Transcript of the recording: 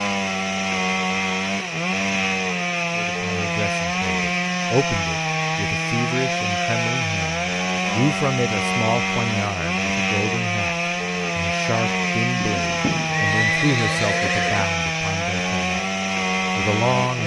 Opened it with a feverish and trembling hand, drew from it a small poignard with a golden haft and a sharp, thin blade, and then threw herself with a bound upon D'Artagnan. With a long